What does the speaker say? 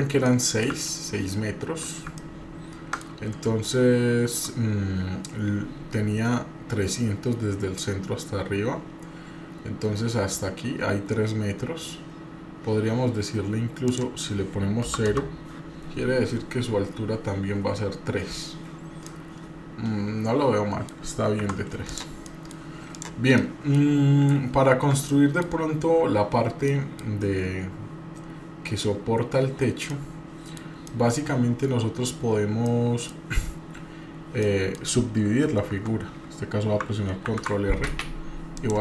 que eran 6 metros. Entonces tenía 300 desde el centro hasta arriba. Entonces hasta aquí hay 3 metros. Podríamos decirle incluso, si le ponemos 0, quiere decir que su altura también va a ser 3. No lo veo mal, está bien de 3. Bien, para construir de pronto la parte que soporta el techo, básicamente nosotros podemos subdividir la figura. En este caso voy a presionar Ctrl R